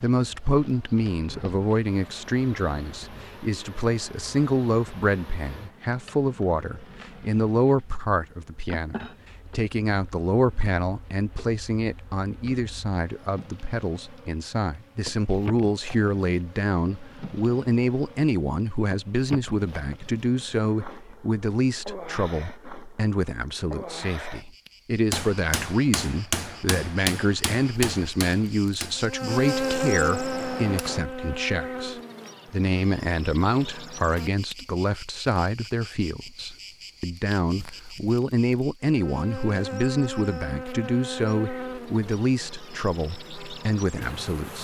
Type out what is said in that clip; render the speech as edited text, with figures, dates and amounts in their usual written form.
The most potent means of avoiding extreme dryness is to place a single loaf bread pan, half full of water, in the lower part of the piano, taking out the lower panel and placing it on either side of the pedals inside. The simple rules here laid down will enable anyone who has business with a bank to do so with the least trouble and with absolute safety. It is for that reason that bankers and businessmen use such great care in accepting checks. The name and amount are against the left side of their fields. Down will enable anyone who has business with a bank to do so with the least trouble and with absolute